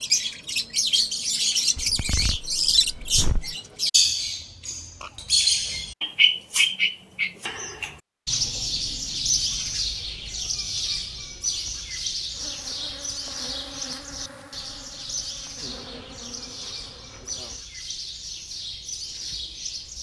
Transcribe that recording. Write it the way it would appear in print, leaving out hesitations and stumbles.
(no speech)